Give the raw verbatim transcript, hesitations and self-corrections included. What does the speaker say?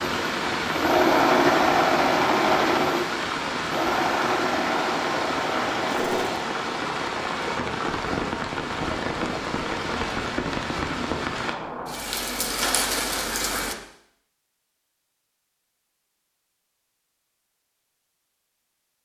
(no speech)